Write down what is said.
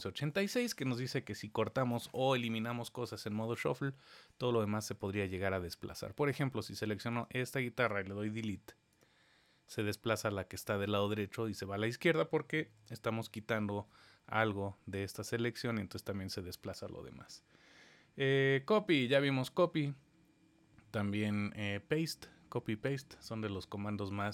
86, que nos dice que si cortamos o eliminamos cosas en modo shuffle, todo lo demás se podría llegar a desplazar. Por ejemplo, si selecciono esta guitarra y le doy delete, se desplaza la que está del lado derecho y se va a la izquierda porque estamos quitando algo de esta selección y entonces también se desplaza lo demás. Copy, ya vimos copy. También paste, copy paste son de los comandos más